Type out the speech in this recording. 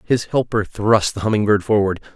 His helper thrust the hummingbird forward,